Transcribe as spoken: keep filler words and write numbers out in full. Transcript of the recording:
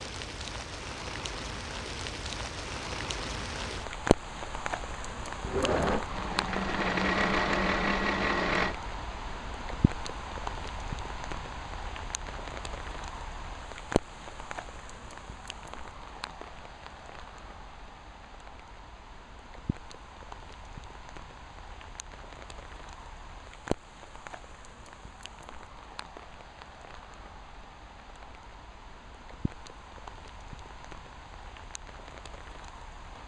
(no speech)